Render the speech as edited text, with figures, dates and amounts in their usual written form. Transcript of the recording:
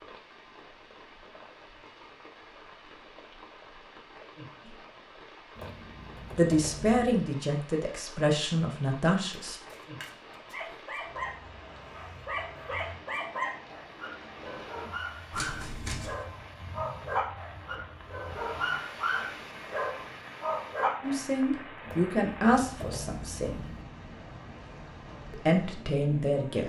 The despairing, dejected expression of Natasha's you can ask for something. Entertain their gift.